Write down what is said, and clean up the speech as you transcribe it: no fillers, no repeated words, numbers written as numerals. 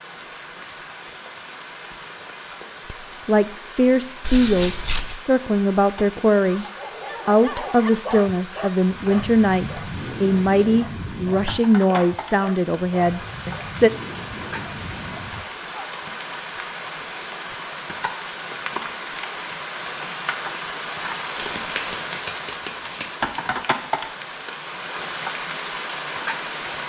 like fierce eagles circling about their quarry. Out of the stillness of the winter night, a mighty, rushing noise sounded overhead. Sit.